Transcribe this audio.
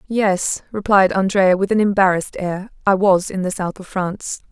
"Yes," replied Andrea with an embarrassed air, "I was in the south of France."